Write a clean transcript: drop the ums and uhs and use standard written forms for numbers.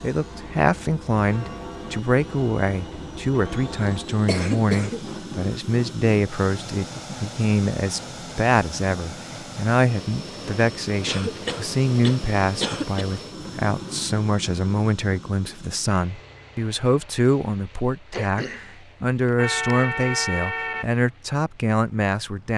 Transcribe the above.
They looked half inclined to break away 2 or 3 times during the morning, but as midday approached, it became as bad as ever, and I had the vexation of seeing noon pass by without so much as a momentary glimpse of the sun. She was hove to on the port tack under a storm staysail, and her topgallant masts were down.